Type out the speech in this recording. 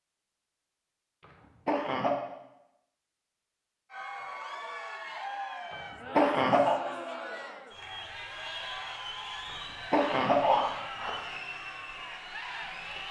(no speech)